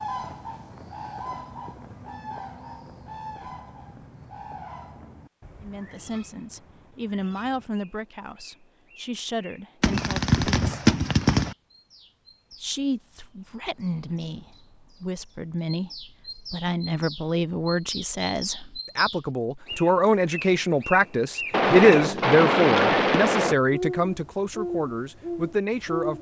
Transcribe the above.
He meant the Simpsons. Even a mile from the brick house. She shuddered and called the police. "She threatened me," whispered Minnie, "but I never believe a word she says." Applicable to our own educational practice, it is, therefore, necessary to come to closer quarters with the nature of